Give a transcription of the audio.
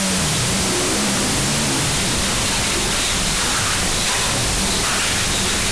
(no speech)